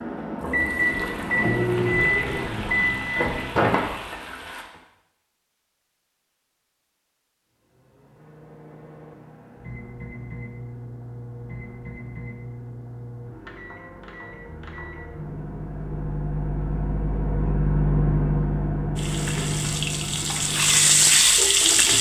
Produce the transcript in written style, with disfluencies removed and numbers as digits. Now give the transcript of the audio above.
(no speech)